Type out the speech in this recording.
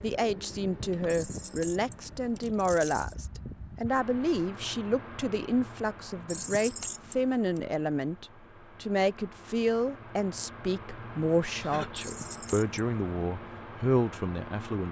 The age seemed to her relaxed and demoralized, and I believe she looked to the influx of the great feminine element to make it feel and speak more sharply. During the war, hurled from their affluent